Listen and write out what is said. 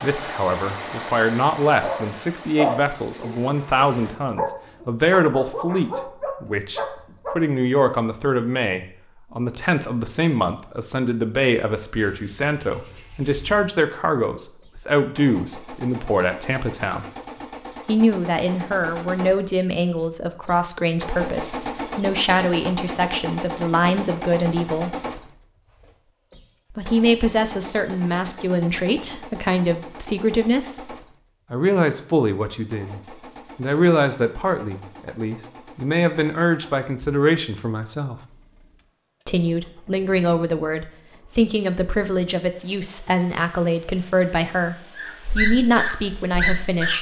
This, however, required not less than 68 vessels of 1,000 tons, a veritable fleet, which, quitting New York on the 3rd of May, on the 10th of the same month ascended the Bay of Espiritu Santo, and discharged their cargoes, without dues, in the port at Tampa Town. He knew that in her were no dim angles of cross-grained purpose, no shadowy intersections of the lines of good and evil. But he may possess a certain masculine trait, a kind of secretiveness. I realize fully what you did, and I realize that partly, at least, you may have been urged by consideration for myself. Continued, lingering over the word, thinking of the privilege of its use as an accolade conferred by her. You need not speak when I have finished.